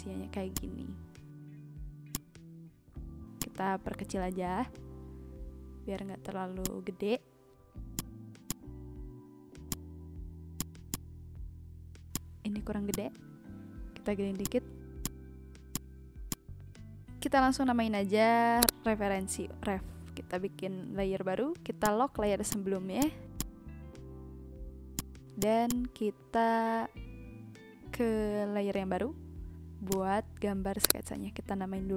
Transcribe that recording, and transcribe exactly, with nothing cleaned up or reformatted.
usianya kayak gini. Kita perkecil aja biar nggak terlalu gede. Ini kurang gede, kita gedein dikit. Kita langsung namain aja referensi ref. Kita bikin layer baru, kita lock layer sebelumnya, dan kita ke layer yang baru buat gambar sketsanya. Kita namain dulu